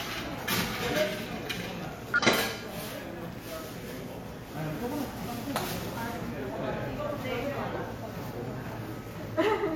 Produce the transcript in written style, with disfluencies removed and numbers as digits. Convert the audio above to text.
(no speech)